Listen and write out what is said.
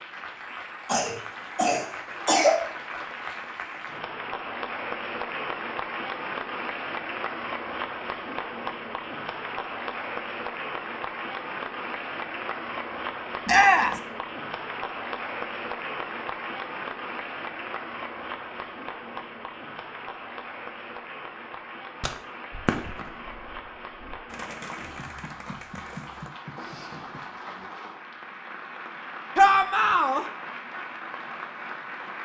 (no speech)